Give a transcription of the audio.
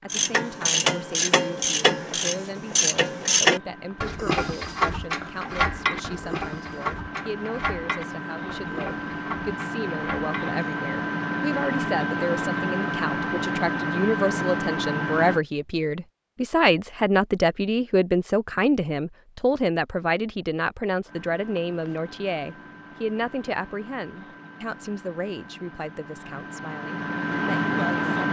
At the same time, the Mercedes reappeared, paler than before, but with that imperturbable expression of countenance which she sometimes wore. He had no fears as to how he should look. Good seamen were welcome everywhere. We have already said that there was something in the Count which attracted universal attention wherever he appeared. Besides, had not the deputy, who had been so kind to him, told him that provided he did not pronounce the dreaded name of Noirtier, he had nothing to apprehend? "The Count seems the rage," replied the Viscount, smiling, "and that you are the